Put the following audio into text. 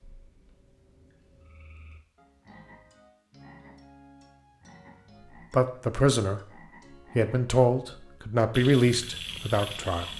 But the prisoner, he had been told, could not be released without trial.